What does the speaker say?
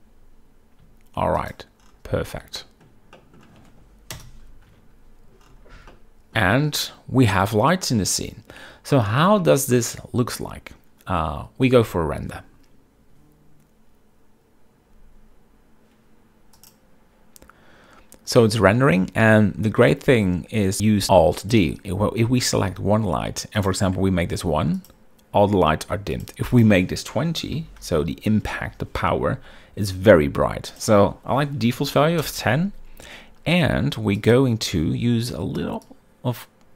All right, perfect. And we have lights in the scene. So how does this look like? We go for a render. So it's rendering, and the great thing is use Alt-D. If we select one light, and for example, we make this 1, all the lights are dimmed. If we make this 20, so the impact, the power is very bright. So I like the default value of 10, and we're going to use a little of